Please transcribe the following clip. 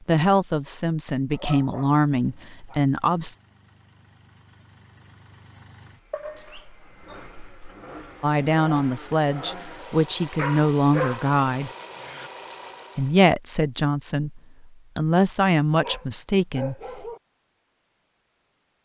The health of Simpson became alarming, and lie down on the sledge, which he could no longer guide. "And yet," said Johnson, "unless I am much mistaken,